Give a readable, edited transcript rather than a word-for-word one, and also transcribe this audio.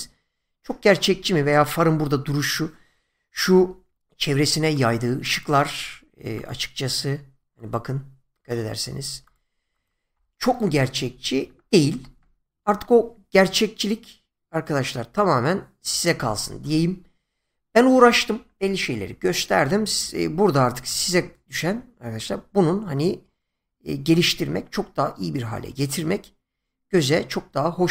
çok gerçekçi mi veya farın burada duruşu, şu çevresine yaydığı ışıklar açıkçası hani bakın dikkat ederseniz çok mu gerçekçi? Değil. Artık o gerçekçilik arkadaşlar tamamen size kalsın diyeyim. Ben uğraştım. Belli şeyleri gösterdim. Burada artık size düşen arkadaşlar bunun hani geliştirmek, çok daha iyi bir hale getirmek, göze çok daha hoş